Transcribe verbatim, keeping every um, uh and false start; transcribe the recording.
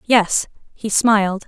Yes, he smiled.